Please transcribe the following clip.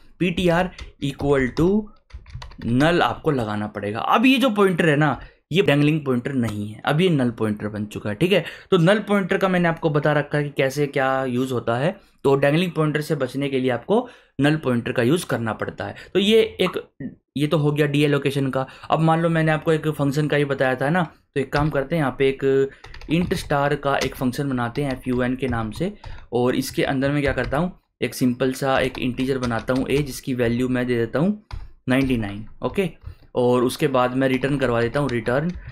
PTR equal to null आपको लगाना पड़ेगा। अब ये जो पॉइंटर है ना, ये डैंगलिंग पॉइंटर नहीं है, अब ये नल पॉइंटर बन चुका है, ठीक है। तो नल पॉइंटर का मैंने आपको बता रखा है कि कैसे क्या यूज़ होता है। तो डैंगलिंग पॉइंटर से बचने के लिए आपको नल पॉइंटर का यूज़ करना पड़ता है। तो ये तो हो गया डीएलोकेशन का। अब मान लो मैंने आपको एक फंक्शन का ही बताया था ना, तो एक काम करते हैं, यहाँ पे एक इंट स्टार का एक फंक्शन बनाते हैं fun के नाम से, और इसके अंदर में क्या करता हूँ, एक सिंपल सा एक इंटीजर बनाता हूँ a, जिसकी वैल्यू मैं दे देता हूँ 99, ओके। और उसके बाद मैं रिटर्न करवा देता हूँ रिटर्न